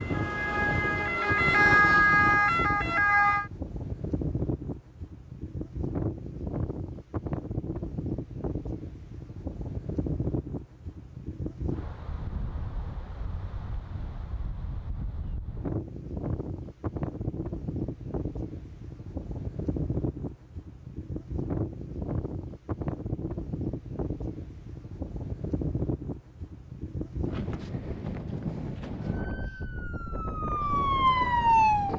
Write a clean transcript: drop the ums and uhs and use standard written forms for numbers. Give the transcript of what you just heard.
(no speech)